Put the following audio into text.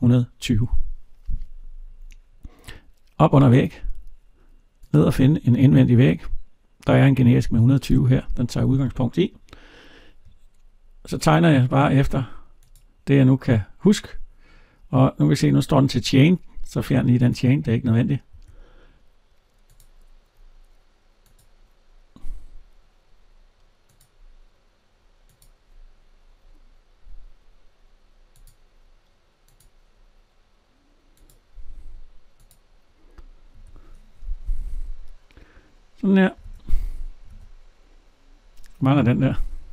120. Op under væg. Ned og finde en indvendig væg. Der er en generisk med 120 her. Den tager udgangspunkt i. Så tegner jeg bare efter det, jeg nu kan huske. Og nu kan vi se, nu står den til chain. Så fjern lige den chain. Det er ikke nødvendigt. Sådan her. Mangler den der.